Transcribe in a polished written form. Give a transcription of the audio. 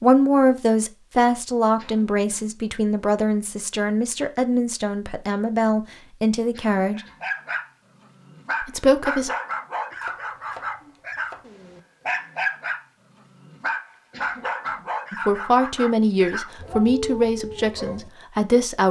One more of those fast-locked embraces between the brother and sister, and Mr. Edmonstone put Amabel into the carriage. It spoke of his... For far too many years for me to raise objections at this hour.